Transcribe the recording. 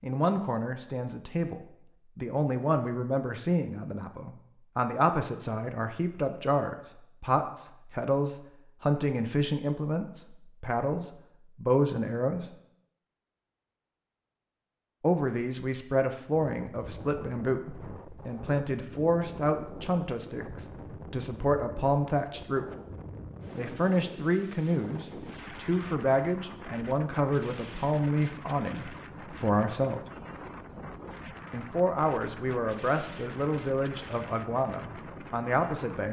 In one corner stands a table, the only one we remember seeing on the Napo. On the opposite side are heaped up jars, pots, kettles, hunting and fishing implements, paddles, bows and arrows. Over these we spread a flooring of split bamboo, and planted 4 stout chanta sticks to support a palm-thatched roof. They furnished 3 canoes, 2 for baggage and 1 covered with a palm leaf awning for ourselves. In 4 hours we were abreast the little village of Aguana. On the opposite bank